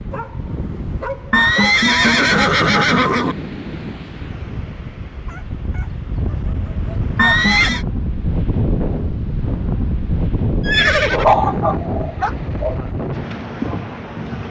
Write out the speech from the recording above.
(no speech)